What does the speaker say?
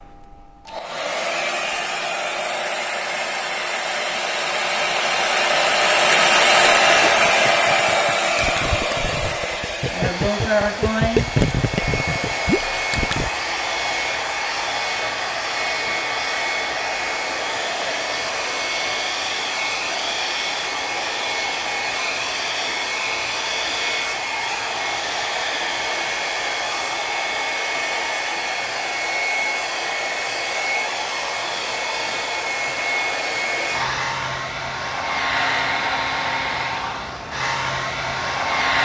Bongkar koin.